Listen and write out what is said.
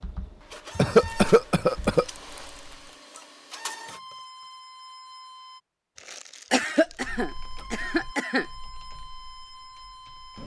(no speech)